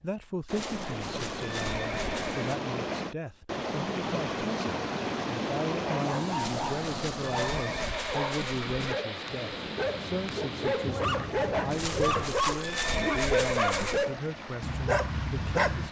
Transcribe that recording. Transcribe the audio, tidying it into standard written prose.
That fortification sits around the Latinx death, and he was my cousin. If I were on my knees, as well as ever I was, I would revenge his death. Sir, said Sir Tristram, I will go to the field, and do what I may. But her question, the Countess